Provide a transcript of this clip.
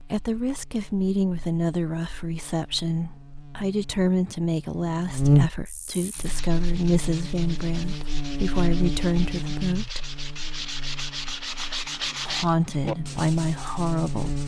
At the risk of meeting with another rough reception, I determined to make a last effort to discover Mrs. Van Brandt before I returned to the boat. Haunted by my horrible